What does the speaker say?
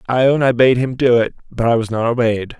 I own I bade him do it, but I was not obeyed.